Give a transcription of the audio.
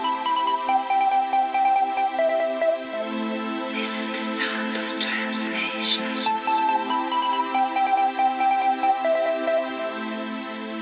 (no speech)